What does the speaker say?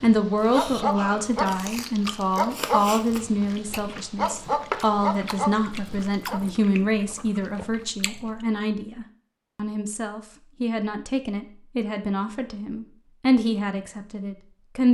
And the world will allow to die and fall all that is merely selfishness, all that does not represent for the human race either a virtue or an idea. On himself, he had not taken it, it had been offered to him, and he had accepted it.